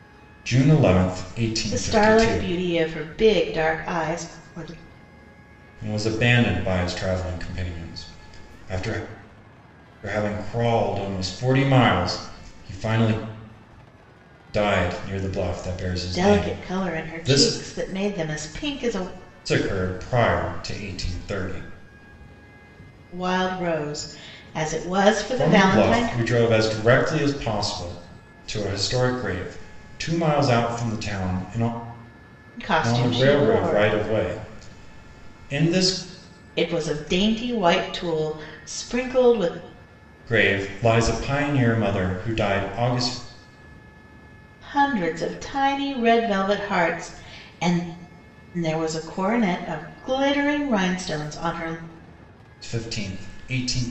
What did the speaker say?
June 11th, 1852. The starlight beauty of her big dark eyes was abandoned by his traveling companions. After having crawled almost 40 miles, he finally died near the bluff that bears his name. Delicate color in her cheeks that made them as pink as a... This occurred prior to 1830. Wild rose, as it was for the Valentine. Bluff, we drove as directly as possible to a historic grave 2 miles out from the town and on the railroad right-of-way. In this... It was of dainty white tulle, sprinkled with... grave lies a pioneer mother who died August... Hundreds of tiny red velvet hearts, and there was a coronet of glittering rhinestones on her... 15th, 1830.